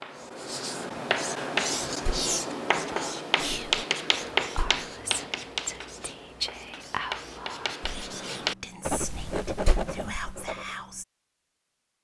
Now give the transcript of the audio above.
(no speech)